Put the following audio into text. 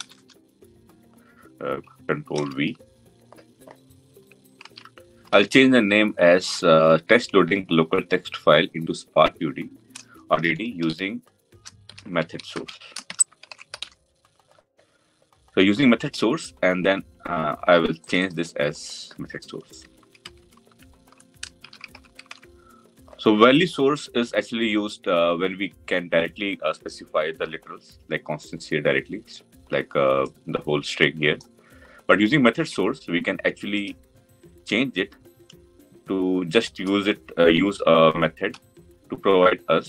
Control V. I'll change the name as test loading local text file into Spark RDD using method source. So using method source, and then I will change this as method source. So value source is actually used when we can directly specify the literals, like constants here directly, like the whole string here. But using method source, we can actually change it to just use a method to provide us